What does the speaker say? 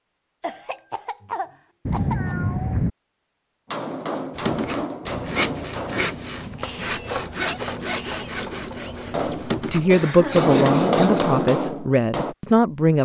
To hear the books of the law and the prophets read, does not bring